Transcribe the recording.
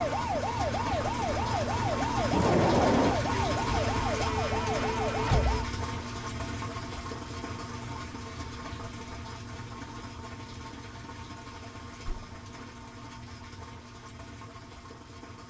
(no speech)